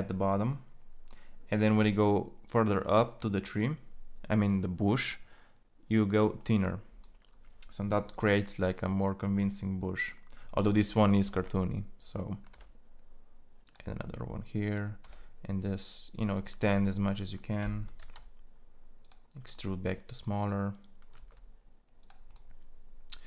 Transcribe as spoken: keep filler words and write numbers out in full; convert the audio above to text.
at the bottom. And then when you go further up to the tree, I mean the bush, you go thinner. So that creates like a more convincing bush. Although this one is cartoony, so. And another one here. And just, you know, extend as much as you can. Extrude back to smaller.